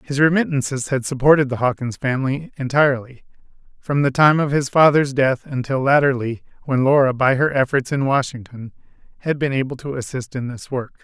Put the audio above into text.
His remittances had supported the Hawkins family entirely, from the time of his father's death until latterly, when Laura, by her efforts in Washington, had been able to assist in this work.